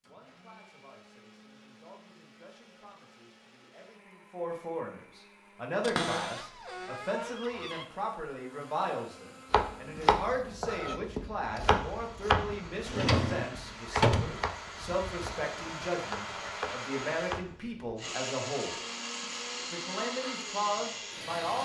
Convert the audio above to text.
One class of artisans involved in gushing prophecies to be everything for foreigners. Another class offensively and improperly reviles them, and it is hard to say which class more thoroughly misrepresents the sober, self-respecting judgment of the American people as a whole. The calamities caused by all